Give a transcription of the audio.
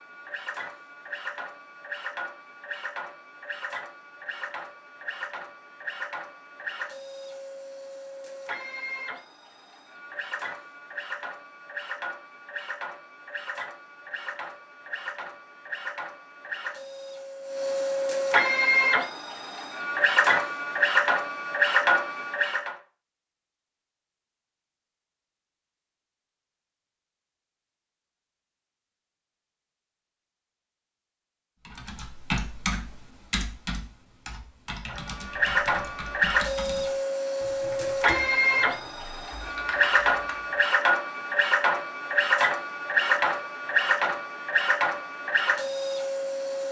(no speech)